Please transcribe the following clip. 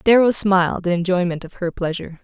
Darrow smiled in enjoyment of her pleasure.